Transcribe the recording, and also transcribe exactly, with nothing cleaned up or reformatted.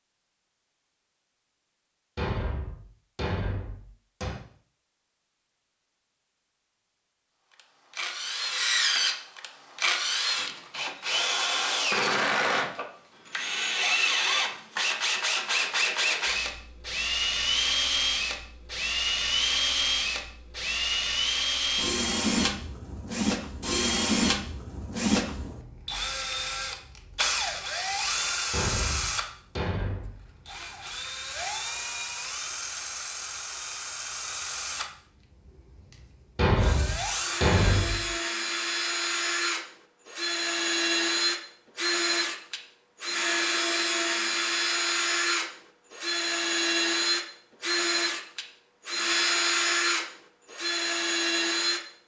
(no speech)